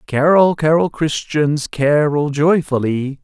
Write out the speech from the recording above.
Carol, carol, Christians, carol joyfully.